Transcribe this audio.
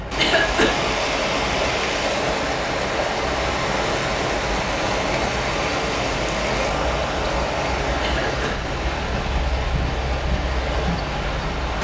(no speech)